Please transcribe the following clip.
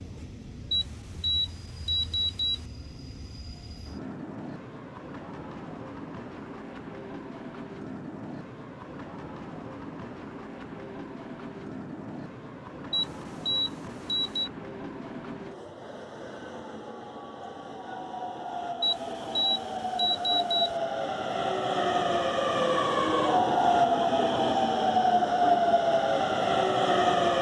(no speech)